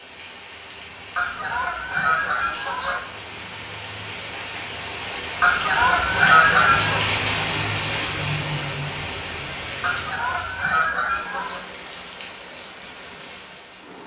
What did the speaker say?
(no speech)